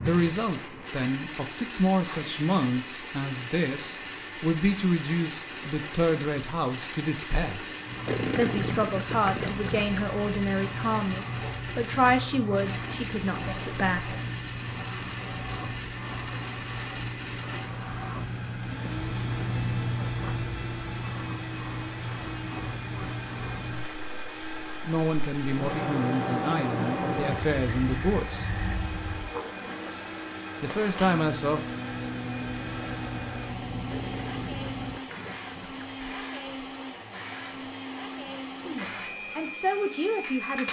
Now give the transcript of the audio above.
The result, then, of 6 more such months as this would be to reduce the third-rate house to despair. Lizzie struggled hard to regain her ordinary calmness, but try as she would, she could not get it back. No one can be more ignorant than I am of the affairs in the Bourse. The first time I saw... And so would you if you had a